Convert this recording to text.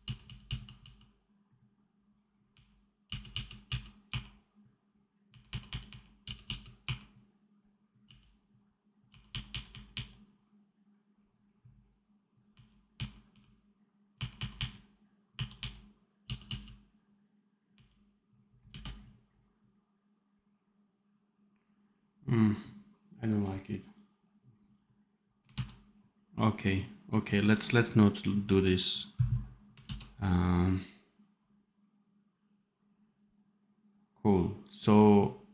I don't like it. Okay, let's not do this. Cool. So